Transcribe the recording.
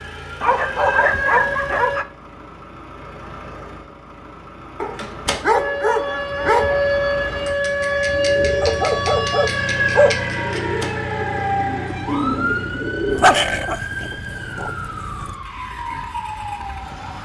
(no speech)